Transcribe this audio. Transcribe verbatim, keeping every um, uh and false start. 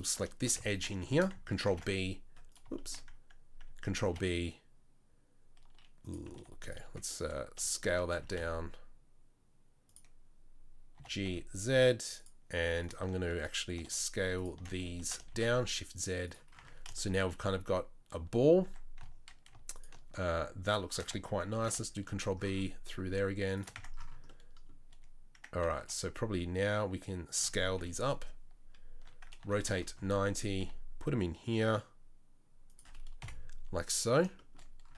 select this edge in here, Control B, oops, Control B. Ooh, okay, let's uh, scale that down. G, Z, and I'm going to actually scale these down, Shift Z. So now we've kind of got a ball. Uh, that looks actually quite nice. Let's do Control B through there again. All right, so probably now we can scale these up. Rotate ninety, put them in here, like so.